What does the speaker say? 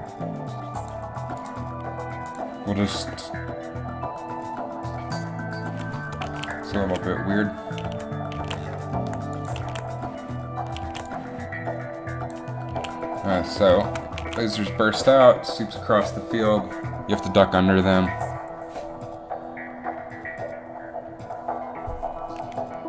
We'll just... throw them up a bit weird. So, lasers burst out, sweeps across the field. You have to duck under them.